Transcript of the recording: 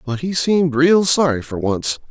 but he seemed real sorry for once.